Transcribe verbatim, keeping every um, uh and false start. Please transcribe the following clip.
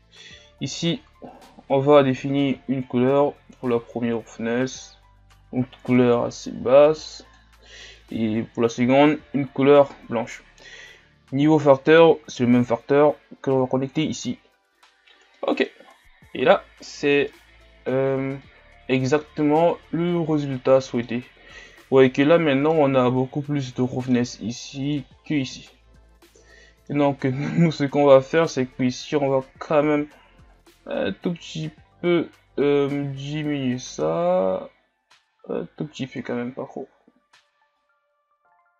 Ici, on va définir une couleur pour la première fenêtre, une couleur assez basse, et pour la seconde, une couleur blanche. Niveau facteur, c'est le même facteur que l'on va connecter ici. Ok, et là, c'est euh, exactement le résultat souhaité. Vous voyez que là, maintenant, on a beaucoup plus de roughness ici que ici. Et donc, nous, ce qu'on va faire, c'est qu'ici, on va quand même un tout petit peu euh, diminuer ça. Un tout petit peu quand même, pas trop.